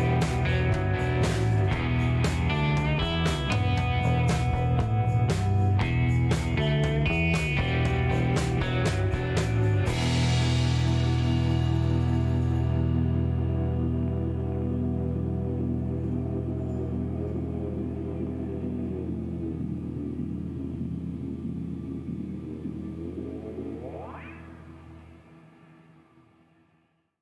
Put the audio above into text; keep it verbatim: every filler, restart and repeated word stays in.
(no speech)